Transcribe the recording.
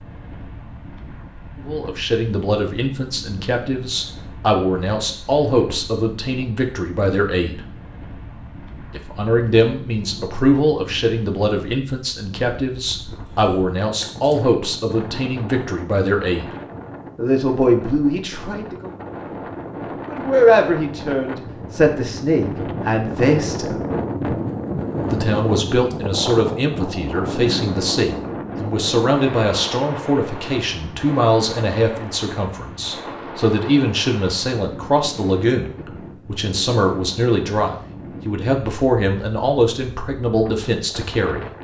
Of shedding the blood of infants and captives, I will renounce all hopes of obtaining victory by their aid. If honoring them means approval of shedding the blood of infants and captives, I will renounce all hopes of obtaining victory by their aid. Little Boy Blue, he tried to go, but wherever he turned, sat the snake and Vesta. The town was built in a sort of amphitheater facing the sea, and was surrounded by a strong fortification 2.5 miles in circumference, so that even should an assailant cross the lagoon, which in summer was nearly dry, he would have before him an almost impregnable defense to carry.